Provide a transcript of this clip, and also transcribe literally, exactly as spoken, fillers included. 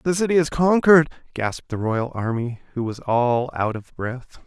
"The city is conquered!" gasped the royal army, who was all out of breath.